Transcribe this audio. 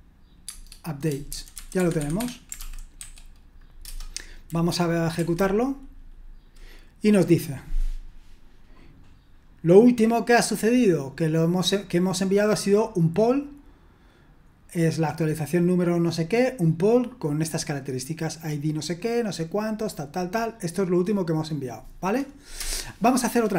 updates. Ya lo tenemos. Vamos a ejecutarlo y nos dice: lo último que ha sucedido, que hemos enviado, ha sido un poll. Es la actualización número no sé qué, un poll con estas características, ID no sé qué, no sé cuántos, tal. Esto es lo último que hemos enviado, ¿vale? Vamos a hacer otra